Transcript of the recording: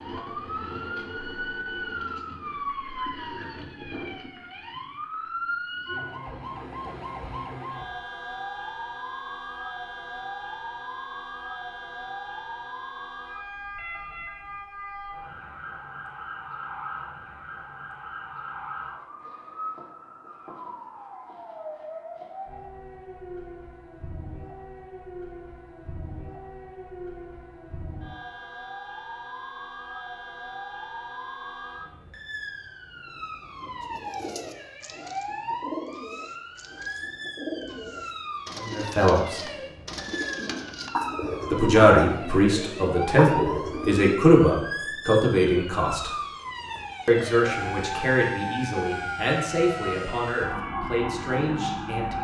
Phallus. The Pujari, priest of the temple, is a Kuruba cultivating caste. Exertion which carried me easily and safely upon earth played strange antics.